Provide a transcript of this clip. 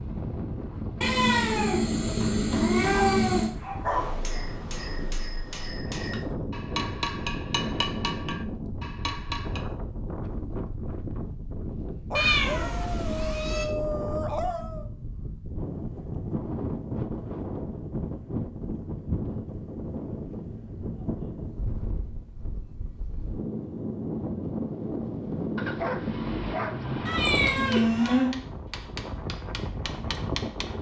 (no speech)